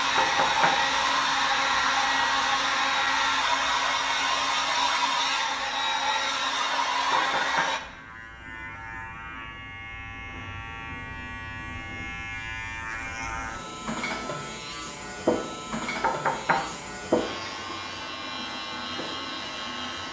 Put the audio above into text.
(no speech)